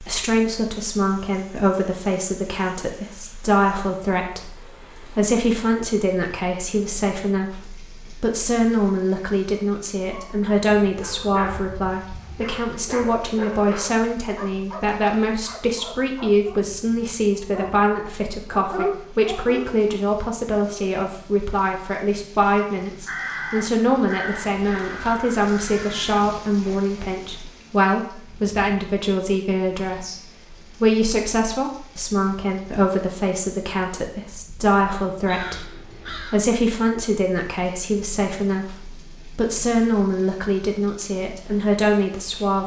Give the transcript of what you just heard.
A strange sort of smile came over the face of the Count at this direful threat, as if he fancied in that case he was safe enough. But Sir Norman luckily did not see it, and heard only the suave reply. The Count was still watching the boy so intently that that most discreet youth was suddenly seized with a violent fit of coughing, which precluded all possibility of reply for at least 5 minutes, and Sir Norman at the same moment felt his arm receive a sharp and warning pinch. "Well?" was that individual's eager address. "Were you successful?" A smile came over the face of the Count at this direful threat, as if he fancied in that case he was safe enough. But Sir Norman luckily did not see it, and heard only the suave